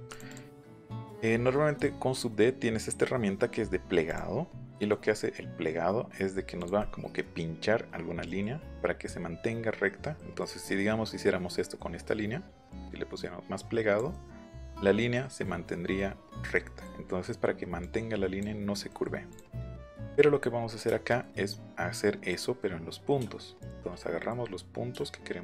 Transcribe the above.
Normalmente con sub-D tienes esta herramienta que es de plegado, y lo que hace el plegado es de que nos va como que pinchar alguna línea para que se mantenga recta. Entonces si digamos hiciéramos esto con esta línea, si le pusiéramos más plegado, la línea se mantendría recta. Entonces para que mantenga la línea no se curve. Pero lo que vamos a hacer acá es hacer eso pero en los puntos. Entonces agarramos los puntos que queremos